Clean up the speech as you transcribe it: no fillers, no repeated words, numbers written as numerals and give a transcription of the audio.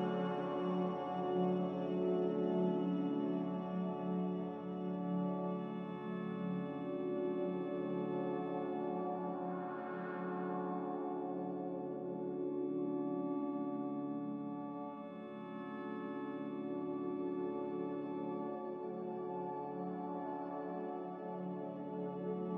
(no speech)